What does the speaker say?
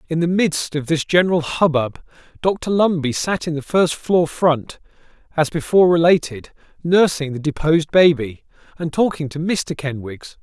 In the midst of this general hubbub, Dr. Lumbey sat in the first floor front, as before related, nursing the deposed baby, and talking to Mr. Kenwigs.